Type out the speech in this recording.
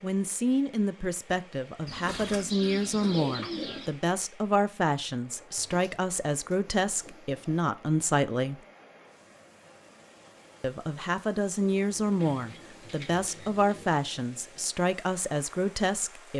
When seen in the perspective of half a dozen years or more, the best of our fashions strike us as grotesque, if not unsightly. Of half a dozen years or more, the best of our fashions strike us as grotesque, if